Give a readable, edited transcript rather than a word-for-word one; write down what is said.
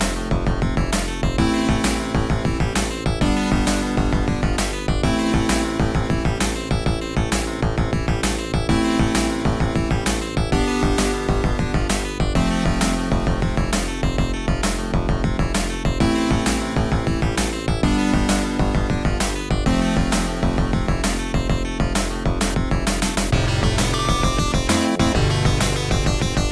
(no speech)